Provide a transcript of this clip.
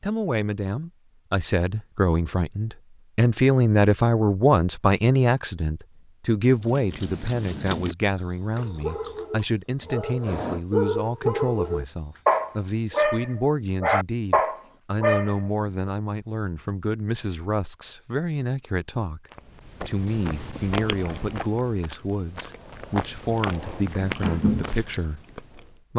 'Come away, Madame,' I said, growing frightened, and feeling that if I were once, by any accident, to give way to the panic that was gathering round me, I should instantaneously lose all control of myself. Of these Swedenborgians, indeed, I know no more than I might learn from good Mrs. Rusk's very inaccurate talk. To me, funereal but glorious woods, which formed the background of the picture,